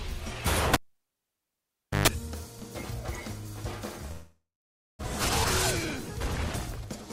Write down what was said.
(no speech)